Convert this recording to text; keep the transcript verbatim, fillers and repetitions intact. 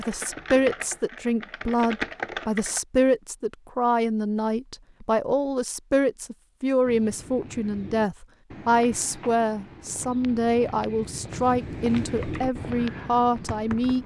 the spirits that drink blood, by the spirits that cry in the night, by all the spirits of fury, misfortune and death, I swear some day I will strike into every heart I meet